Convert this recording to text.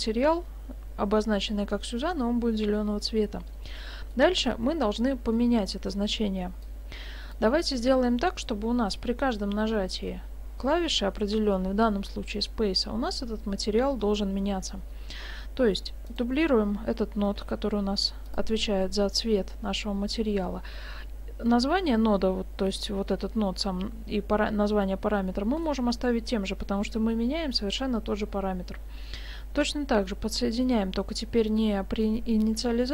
сериал, обозначенный как Сюзанна, он будет зеленого цвета. Дальше мы должны поменять это значение. Давайте сделаем так, чтобы у нас при каждом нажатии клавиши определенной, в данном случае Space, у нас этот материал должен меняться. То есть дублируем этот нод, который у нас отвечает за цвет нашего материала. Название нода, вот, то есть вот этот нод сам и название параметра мы можем оставить тем же, потому что мы меняем совершенно тот же параметр. Точно так же подсоединяем, только теперь не при инициализации